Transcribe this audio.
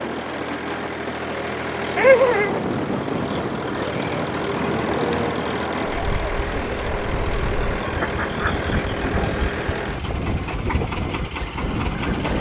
(no speech)